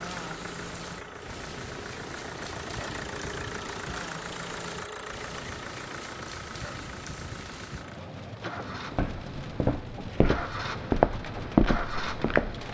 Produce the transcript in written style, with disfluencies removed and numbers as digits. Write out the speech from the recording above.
(no speech)